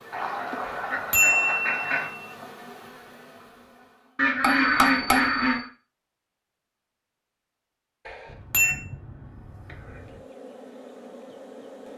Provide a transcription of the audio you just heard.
(no speech)